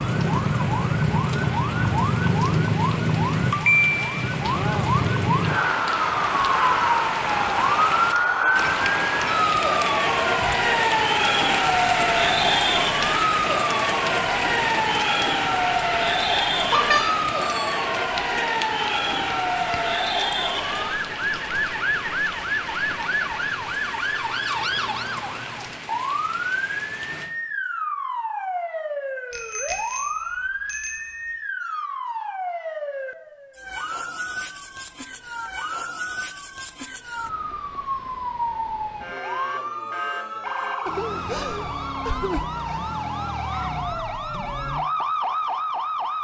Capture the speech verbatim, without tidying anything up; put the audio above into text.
(no speech)